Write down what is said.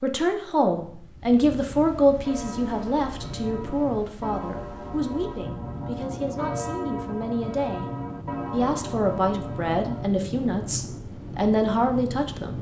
Return home, and give the 4 gold pieces you have left to your poor old father, who is weeping because he has not seen you for many a day. He asked for a bite of bread and a few nuts, and then hardly touched them.